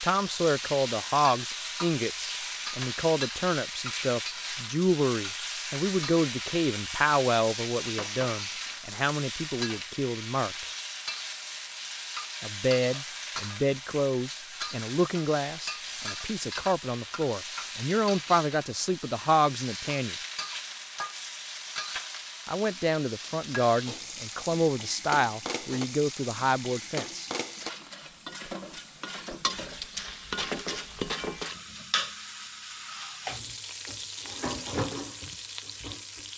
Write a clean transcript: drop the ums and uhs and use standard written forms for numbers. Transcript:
Tom Sawyer called the hogs ingots, and we called the turnips and stuff jewelry. And we would go to the cave and powwow over what we had done, and how many people we had killed and marked. A bed, and bedclothes, and a looking glass, and a piece of carpet on the floor, and your own father got to sleep with the hogs in the pannier. I went down to the front garden and clumb over the stile where you go through the high board fence.